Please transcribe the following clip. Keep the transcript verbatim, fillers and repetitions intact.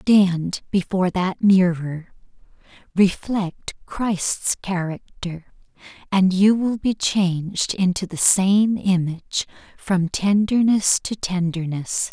Stand before that mirror. Reflect Christ's character, and you will be changed into the same image from tenderness to tenderness,